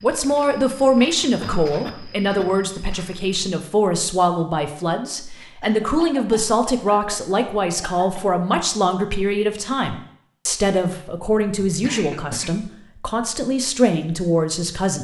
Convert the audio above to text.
What's more, the formation of coal, in other words, the petrification of forests swallowed by floods, and the cooling of basaltic rocks likewise call for a much longer period of time, instead of, according to his usual custom, constantly straying towards his cousin.